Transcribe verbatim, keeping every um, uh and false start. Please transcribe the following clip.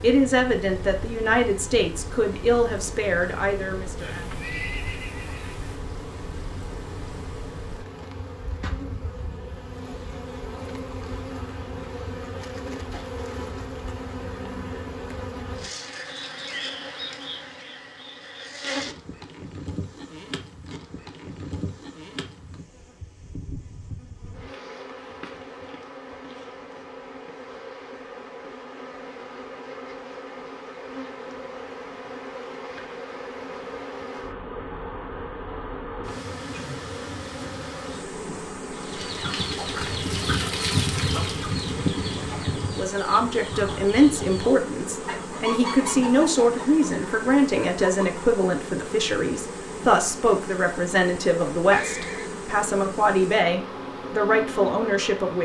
It is evident that the United States could ill have spared either Mister was an object of immense importance, and he could see no sort of reason for granting it as an equivalent for the fisheries. Thus spoke the representative of the West. Passamaquoddy Bay, the rightful ownership of which